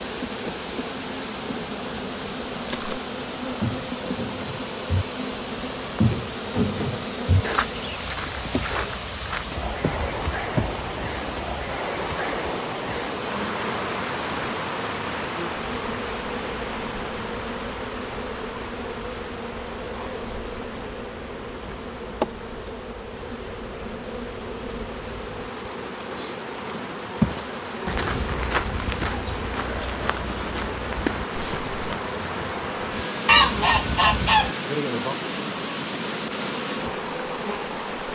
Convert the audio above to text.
What are you going to box?